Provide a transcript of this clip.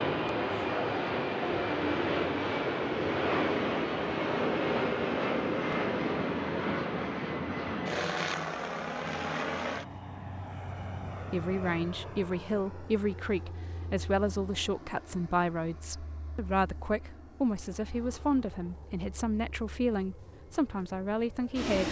Every range, every hill, every creek, as well as all the shortcuts and by-roads. Rather quick, almost as if he was fond of him and had some natural feeling. Sometimes I really think he had.